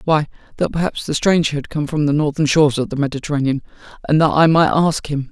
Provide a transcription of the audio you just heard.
Why, that perhaps the stranger had come from the northern shores of the Mediterranean, and that I might ask him